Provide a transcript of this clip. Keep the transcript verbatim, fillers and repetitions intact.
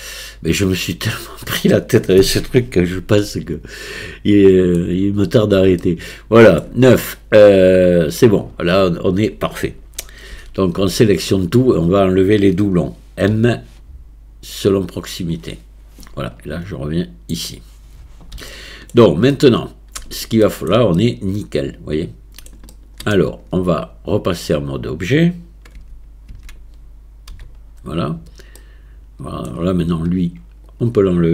Mais je me suis tellement pris la tête avec ce truc que je pense que il, il me tarde d'arrêter. Voilà, neuf. Euh, c'est bon, là on est parfait. Donc on sélectionne tout, on va enlever les doublons. M selon proximité. Voilà, là je reviens ici. Donc maintenant, ce qu'il va falloir, on est nickel, vous voyez. Alors, on va repasser en mode objet. Voilà. Voilà, là maintenant, lui, on peut l'enlever.